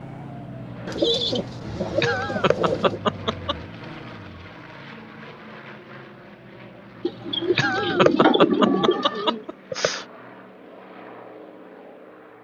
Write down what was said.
(no speech)